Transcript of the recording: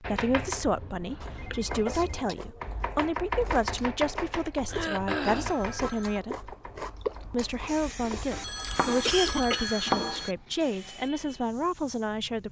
Nothing of the sort, Bunny. Just do as I tell you. Only bring your gloves to me just before the guests arrive. That is all, said Henrietta. Mr. Harold Von Gilt, who was here in possession of the scraped jades, and Mrs. Van Raffles and I shared the